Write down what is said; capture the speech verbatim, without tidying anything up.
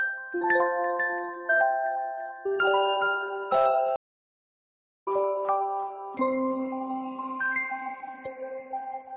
(no speech)